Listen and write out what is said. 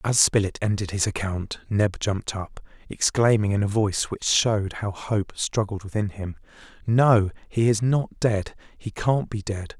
As Spilett ended his account, Neb jumped up, exclaiming in a voice which showed how hope struggled within him, "No, he is not dead. He can't be dead.